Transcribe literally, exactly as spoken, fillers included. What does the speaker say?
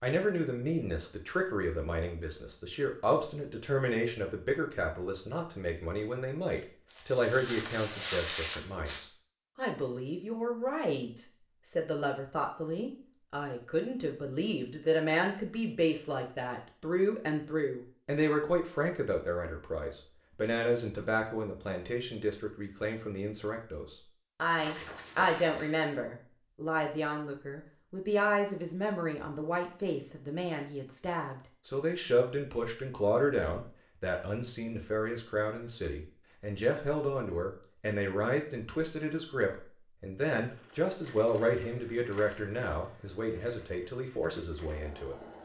I never knew the meanness, the trickery of the mining business, the sheer obstinate determination of the bigger capitalists not to make money when they might, till I heard the accounts of Jeff's different mines." "I believe you're right," said the lover thoughtfully. "I couldn't have believed that a man could be base like that, through and through." And they were quite frank about their enterprise. Bananas and tobacco in the plantation district reclaimed from the insurrectos. I, I don't remember," lied the onlooker, with the eyes of his memory on the white face of the man he had stabbed. So they shoved and pushed and clawed her down, that unseen nefarious crowd in the city, and Jeff held on to her, and they writhed and twisted at his grip, and then just as well write him to be a director now as wait and hesitate till he forces his way into it.